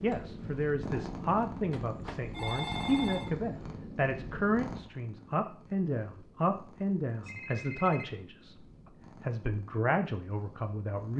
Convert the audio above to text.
Yes, for there is this odd thing about the St. Lawrence, even at Quebec, that its current streams up and down, as the tide changes, has been gradually overcome without